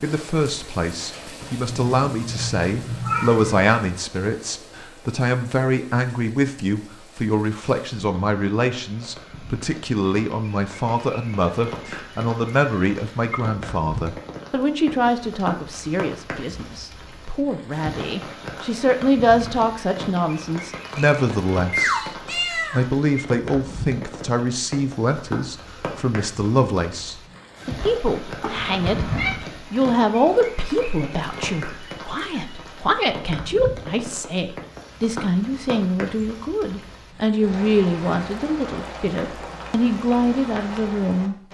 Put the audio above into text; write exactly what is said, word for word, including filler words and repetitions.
In the first place, you must allow me to say, low as I am in spirits, that I am very angry with you for your reflections on my relations, particularly on my father and mother, and on the memory of my grandfather. But when she tries to talk of serious business, poor Rabbie, she certainly does talk such nonsense. Nevertheless, I believe they all think that I receive letters from Mister Lovelace. The people, hang it! You'll have all the people about you. Quiet, quiet, can't you? I say, this kind of thing will do you good. And you really wanted a little bit of... And he glided out of the room.